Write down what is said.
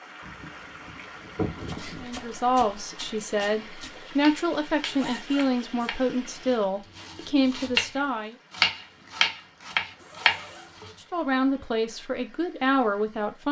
And resolves, she said, natural affection and feelings more potent still, came to the sky, searched all round the place for a good hour without